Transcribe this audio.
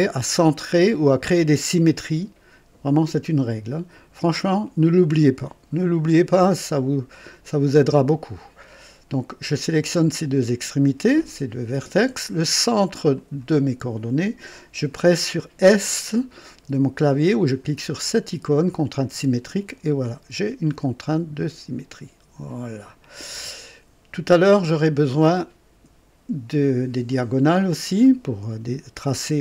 à centrer ou à créer des symétries. Vraiment, c'est une règle. Hein. Franchement, ne l'oubliez pas. Ne l'oubliez pas, ça vous aidera beaucoup. Donc, je sélectionne ces deux extrémités, ces deux vertex, le centre de mes coordonnées. Je presse sur S de mon clavier ou je clique sur cette icône, contrainte symétrique, et voilà, j'ai une contrainte de symétrie. Voilà. Tout à l'heure, j'aurai besoin des diagonales aussi pour tracer